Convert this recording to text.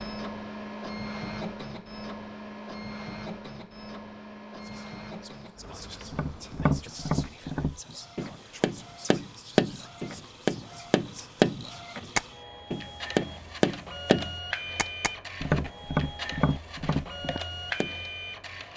(no speech)